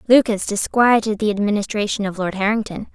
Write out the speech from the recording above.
Lucas disquieted the administration of Lord Harrington,